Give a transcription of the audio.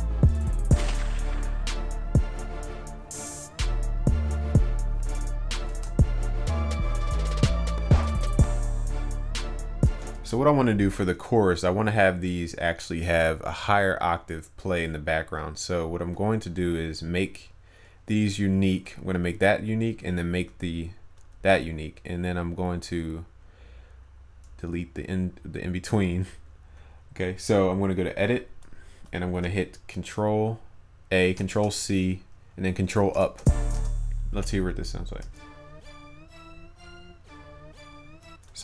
So what I want to do for the chorus, I want to have these actually have a higher octave play in the background. So what I'm going to do is make these unique. I'm going to make that unique and then make that unique, and then I'm going to delete the in between. Okay, so I'm going to go to edit and I'm going to hit Control A, Control C, and then Control up. Let's hear what this sounds like.